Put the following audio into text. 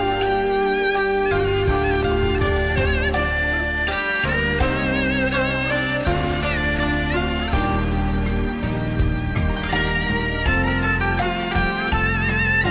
(no speech)